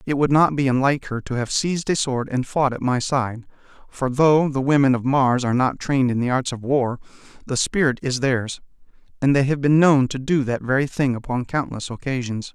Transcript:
it would not be unlike her to have seized a sword and fought at my side. For though the women of Mars are not trained in the arts of war, the spirit is theirs, and they have been known to do that very thing upon countless occasions.